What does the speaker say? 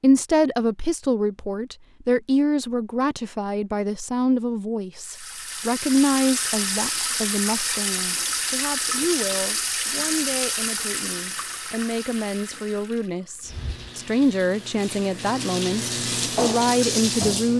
Instead of a pistol report, their ears were gratified by the sound of a voice, recognized as that of the mustanger. Perhaps you will one day imitate me and make amends for your rudeness. Stranger, chancing at that moment, a ride into the rude